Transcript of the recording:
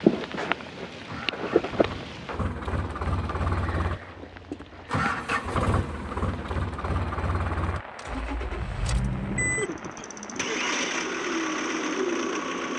(no speech)